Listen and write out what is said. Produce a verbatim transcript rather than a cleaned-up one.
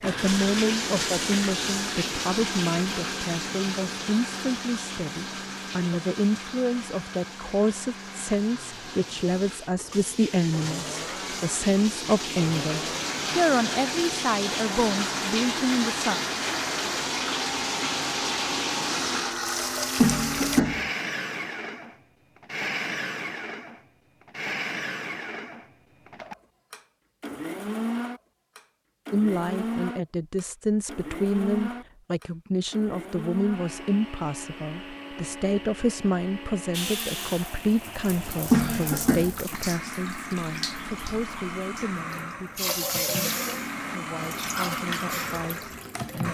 At the moment of recognition, the troubled mind of Catherine was instantly steady, under the influence of that coarsest sense which levels us with the animals, the sense of anger. Here on every side are bones blinking in the sun. In light and at the distance between them, recognition of the woman was impossible. The state of his mind presented a complete contrast to the state of Catherine's mind. Suppose we wait a moment before we go in. The wife counting the advice.